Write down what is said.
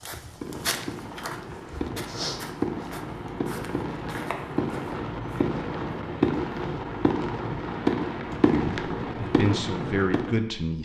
It's been so very good to me